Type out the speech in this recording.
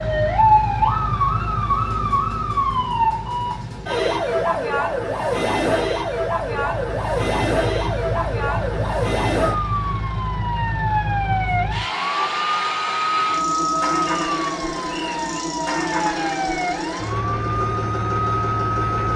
(no speech)